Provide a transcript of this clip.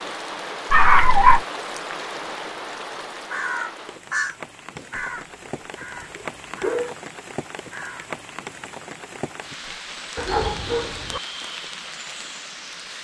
(no speech)